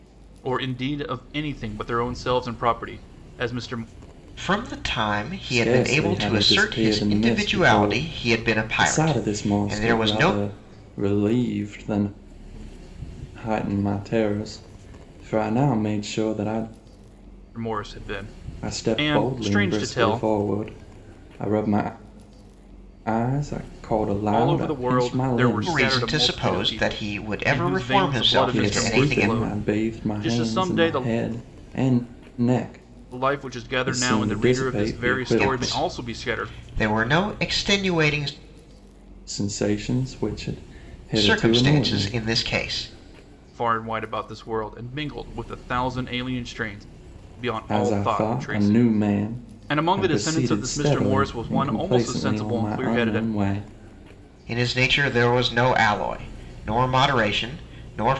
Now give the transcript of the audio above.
or indeed of anything but their own selves and property, as Mr. From the time he had been able to assert his individuality, he had been a pirate, and there was no... relieved than heightened my terrors, for I now made sure that Morris had been. I stepped boldly and briskly forward. I rubbed my eyes, I called aloud, all over the world, there were reason to suppose that he would ever reform himself into anything else. I bathed my hands in my head and neck. The life which is gathered now in the reader of this very story may also be scattered. There were no extenuating sensations which had circumstances in this case. Far and wide about this world, and mingled with 1,000 alien strains, beyond all thought and tracing. A new man. And among the descendants of this Mr. Morris was one almost as sensible and clear-headed. In his nature there was no alloy, nor moderation, nor